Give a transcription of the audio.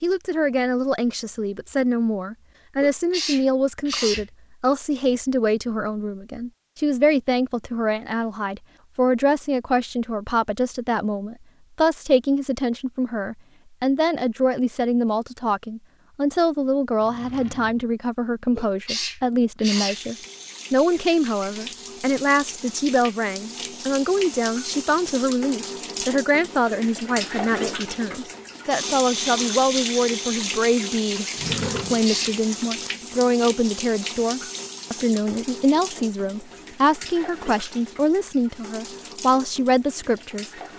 He looked at her again a little anxiously, but said no more, and as soon as the meal was concluded, Elsie hastened away to her own room again. She was very thankful to her Aunt Adelheid for addressing a question to her papa just at that moment, thus taking his attention from her, and then adroitly setting them all to talking, until the little girl had had time to recover her composure, at least in a measure. No one came, however, and at last the tea bell rang, and on going down she found to her relief that her grandfather and his wife had not yet returned. "That fellow shall be well rewarded for his brave deed," exclaimed Mr. Dinsmore, throwing open the carriage door. Afternoon in Elsie's room, asking her questions or listening to her while she read the scriptures,